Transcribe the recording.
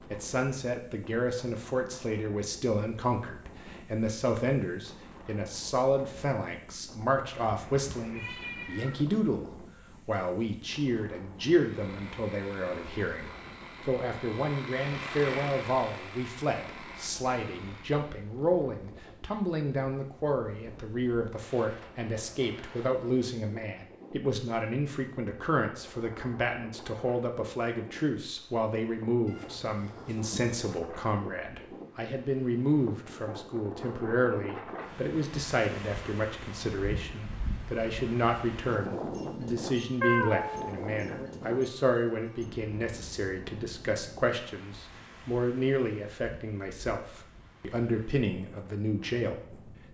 At sunset, the garrison of Fort Slatter was still unconquered, and the South-Enders, in a solid phalanx, marched off whistling "Yankee Doodle," while we cheered and jeered them until they were out of hearing. So after one grand farewell volley we fled, sliding, jumping, rolling, tumbling down the quarry at the rear of the fort, and escaped without losing a man. It was not an infrequent occurrence for the combatants to hold up a flag of truce while they removed some insensible comrade. I had been removed from school temporarily, but it was decided, after much consideration, that I should not return, the decision being left in a manner I was sorry when it became necessary to discuss questions more nearly affecting myself, the underpinning of the new jail.